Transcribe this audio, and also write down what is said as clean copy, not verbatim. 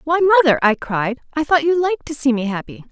"Why, Mother," I cried, "I thought you liked to see me happy."